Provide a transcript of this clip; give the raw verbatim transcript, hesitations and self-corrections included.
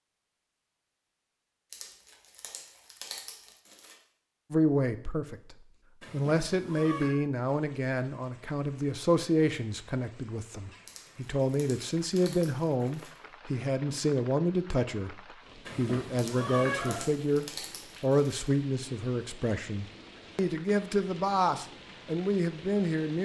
Every way perfect, unless it may be now and again on account of the associations connected with them. He told me that since he had been home, he hadn't seen a woman to touch her, either as regards her figure or the sweetness of her expression. To give to the boss, and we have been here nearly